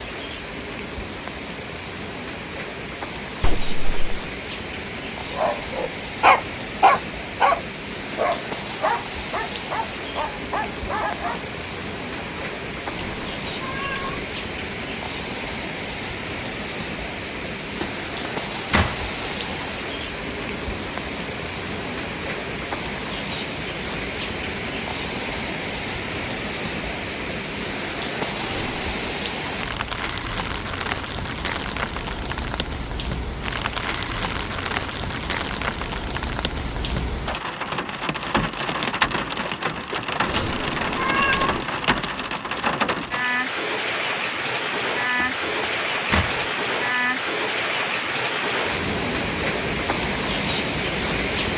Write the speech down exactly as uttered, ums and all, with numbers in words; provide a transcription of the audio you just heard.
(no speech)